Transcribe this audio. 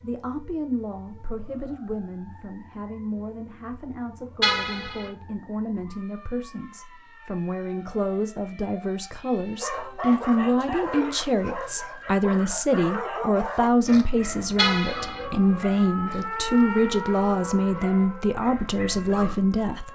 The Oppian Law prohibited women from having more than half an ounce of gold employed in ornamenting their persons, from wearing clothes of divers colors, and from riding in chariots, either in the city or 1,000 paces round it. In vain the too rigid laws made them the arbiters of life and death.